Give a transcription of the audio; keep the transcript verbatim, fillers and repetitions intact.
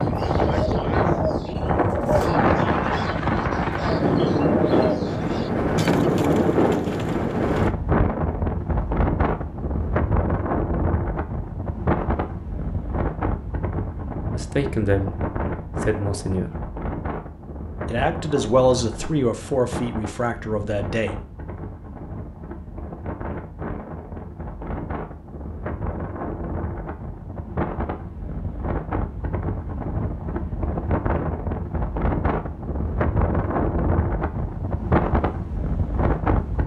Taken them, said Monseigneur. It acted as well as a three or four feet refractor of that day.